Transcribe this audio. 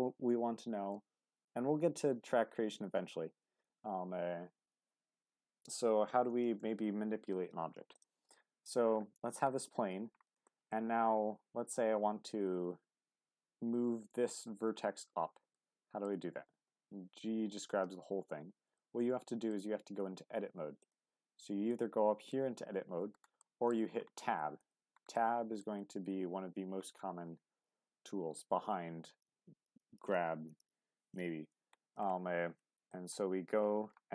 we want to know, and we'll get to track creation eventually. So how do we maybe manipulate an object? So let's have this plane, and now let's say I want to move this vertex up. How do I do that? G just grabs the whole thing. What you have to do is you have to go into edit mode. So you either go up here into edit mode, or you hit tab. Tab is going to be one of the most common tools behind grab, maybe. And so we go